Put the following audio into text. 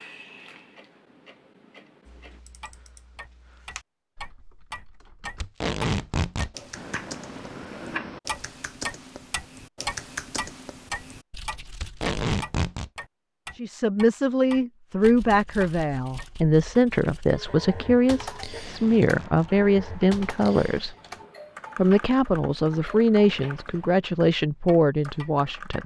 She submissively threw back her veil. In the center of this was a curious smear of various dim colors. From the capitals of the free nations, congratulation poured into Washington.